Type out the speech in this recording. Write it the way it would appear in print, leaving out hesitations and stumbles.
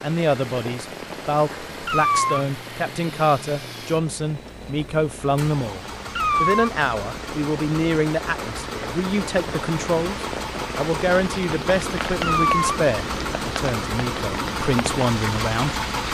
and the other bodies, Balk, Blackstone, Captain Carter, Johnson, Miko flung them all. Within an hour, we will be nearing the atmosphere. Will you take the controls? I will guarantee you the best equipment we can spare. I turned to Miko, Prince wandering around.